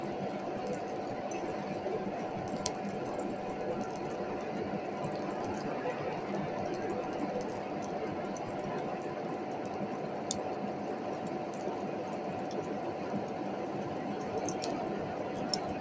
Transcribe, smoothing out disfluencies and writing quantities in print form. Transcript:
(no speech)